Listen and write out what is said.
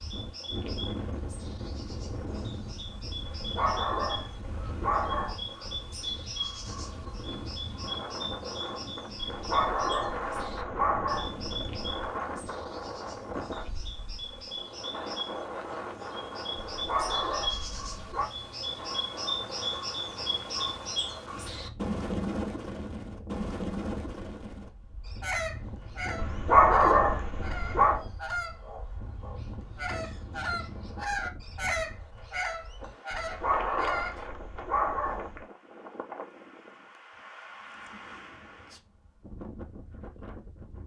(no speech)